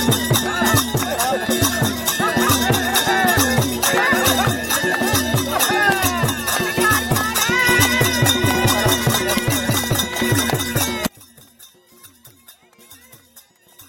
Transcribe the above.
(no speech)